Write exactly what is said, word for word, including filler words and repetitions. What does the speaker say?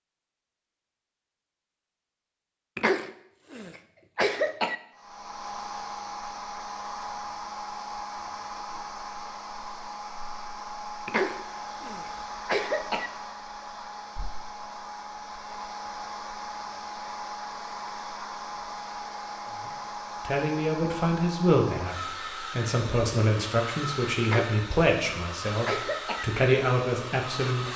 telling me I would find his will there, and some personal instructions which he had me pledge myself to carry out with absolute